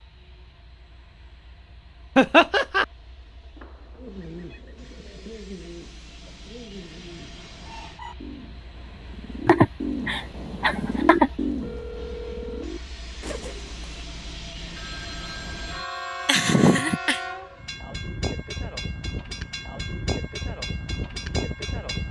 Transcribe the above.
(no speech)